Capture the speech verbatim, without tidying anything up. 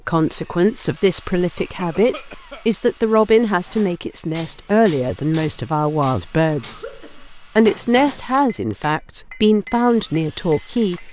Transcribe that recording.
Consequence of this prolific habit is that the robin has to make its nest earlier than most of our wild birds. And its nest has, in fact, been found near Torquay